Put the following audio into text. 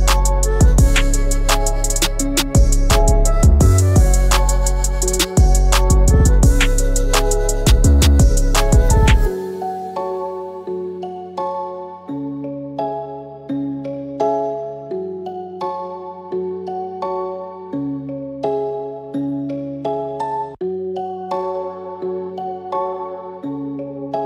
(no speech)